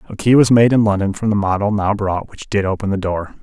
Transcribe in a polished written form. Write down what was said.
A key was made in London from the model now brought, which did open the door.